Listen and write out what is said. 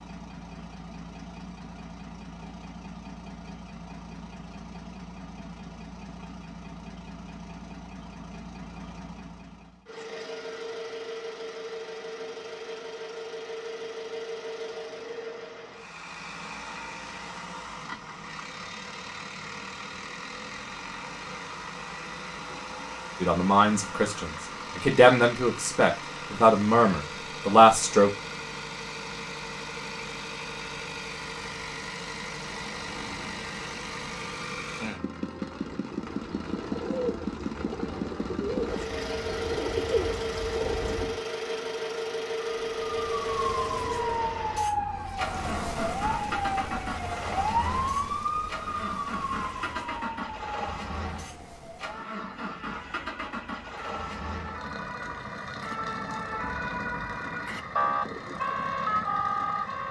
On the minds of Christians, and condemn them to expect, without a murmur, the last stroke.